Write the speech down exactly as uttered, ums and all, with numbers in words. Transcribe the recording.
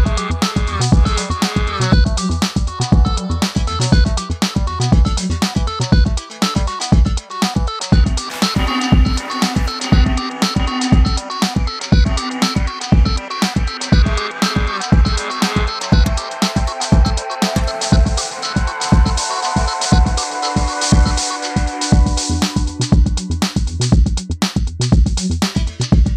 (no speech)